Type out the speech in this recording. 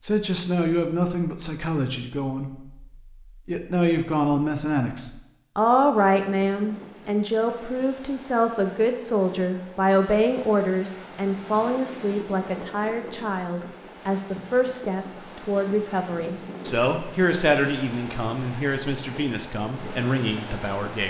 Said just now you have nothing but psychology to go on. Yet now you've gone on mathematics. All right, ma'am. And Joe proved himself a good soldier by obeying orders and falling asleep like a tired child as the first step toward recovery. So, here is Saturday evening come, and here is Mr. Venus come, and ringing the Bower Gate.